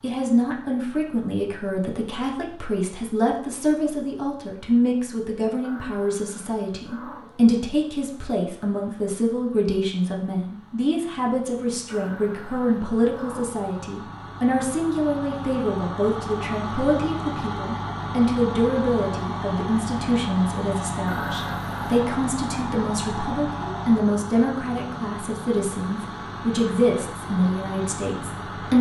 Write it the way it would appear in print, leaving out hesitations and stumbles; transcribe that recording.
It has not unfrequently occurred that the Catholic priest has left the service of the altar to mix with the governing powers of society, and to take his place amongst the civil gradations of men. These habits of restraint recur in political society, and are singularly favorable both to the tranquility of the people and to the durability of the institutions it has established. They constitute the most republican and the most democratic class of citizens which exists in the United States.